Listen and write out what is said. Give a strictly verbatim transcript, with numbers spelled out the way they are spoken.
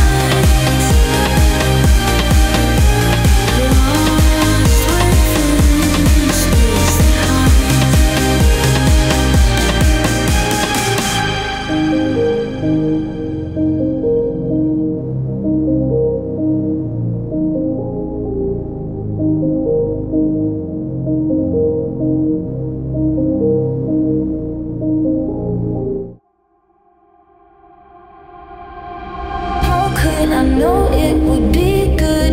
I know it would be